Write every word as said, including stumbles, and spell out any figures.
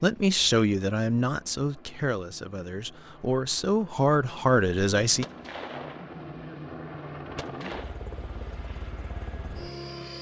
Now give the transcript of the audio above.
Let me show you that I am not so careless of others or so hard-hearted as I seem.